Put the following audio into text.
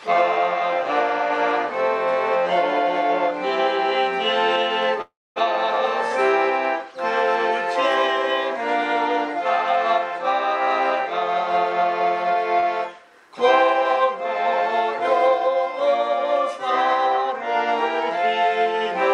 (no speech)